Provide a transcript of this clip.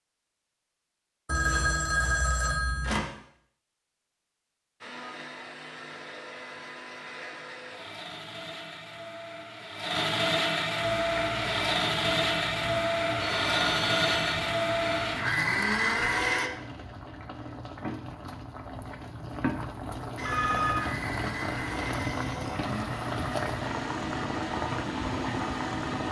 (no speech)